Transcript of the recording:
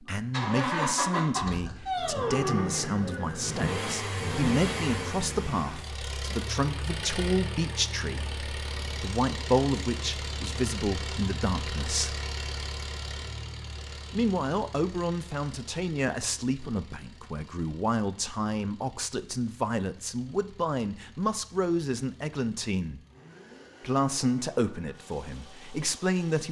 and making a sign to me to deaden the sound of my steps, he led me across the path to the trunk of a tall beech tree, the white bole of which was visible in the darkness. Meanwhile, Oberon found Titania asleep on a bank where grew wild thyme, oxlet and violets and woodbine, musk roses and eglantine. Glassen, to open it for him, explained that he